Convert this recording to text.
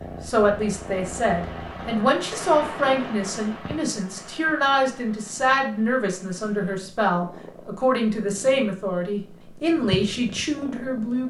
So at least they said. And when she saw frankness and innocence tyrannized into sad nervousness under her spell, according to the same authority, inly she chewed her blue